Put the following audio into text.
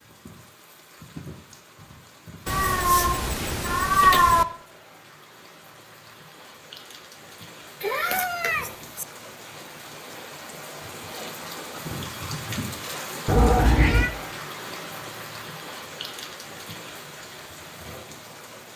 (no speech)